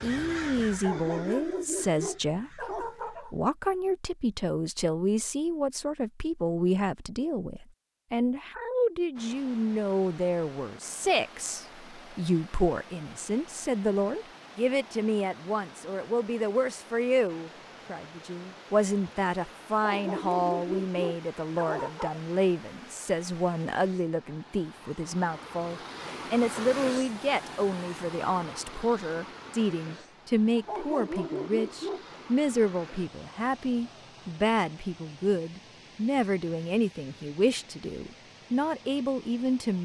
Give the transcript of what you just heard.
Easy, boys, says Jeff. Walk on your tippy toes till we see what sort of people we have to deal with. And how did you know there were 6? You poor innocent, said the Lord. Give it to me at once, or it will be the worse for you, cried the Jew. Wasn't that a fine haul we made at the Lord of Dunlavin's, says one ugly-looking thief with his mouth full. And it's little we'd get only for the honest porter, eating to make poor people rich, miserable people happy, bad people good, never doing anything he wished to do, not able even to